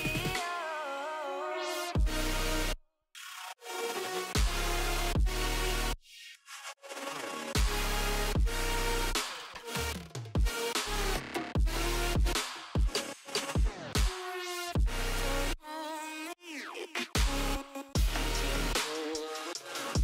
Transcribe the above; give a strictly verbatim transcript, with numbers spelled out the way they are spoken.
(no speech)